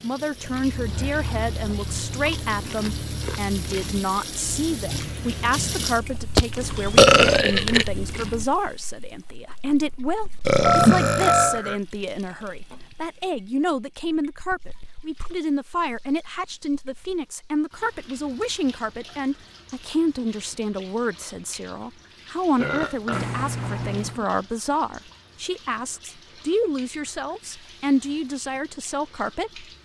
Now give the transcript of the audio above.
Mother turned her dear head and looked straight at them and did not see them. "We asked the carpet to take us where we could get Indian things for bazaars," said Anthea. "And it will." "It's like this," said Anthea in a hurry. "That egg, you know, that came in the carpet. We put it in the fire, and it hatched into the phoenix, and the carpet was a wishing carpet, and—" "I can't understand a word," said Cyril. "How on earth are we to ask for things for our bazaar?" She asks, "Do you lose yourselves? And do you desire to sell carpet?"